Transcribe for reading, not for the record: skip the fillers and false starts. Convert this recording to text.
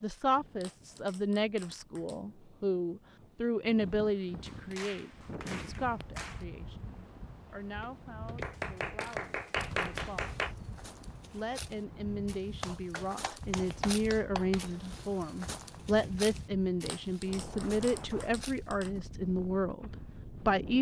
The sophists of the negative school, who, through inability to create, have scoffed at creation, are now found flowers in the fall. Let an emendation be wrought in its mere arrangement of form. Let this emendation be submitted to every artist in the world. By